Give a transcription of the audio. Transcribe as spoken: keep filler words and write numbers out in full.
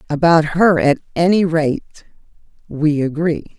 About her, at any rate, we agree.